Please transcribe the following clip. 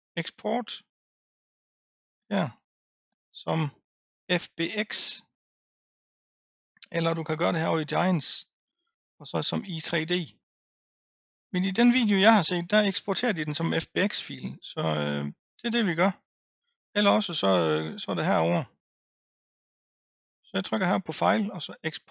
eksport her som FBX, eller du kan gøre det her i Giants, og så som i3D. Men i den video, jeg har set, der eksporterer de den som FBX-fil, så det er det, vi gør. Eller også så er det herovre. Så jeg trykker her på File, og så Export.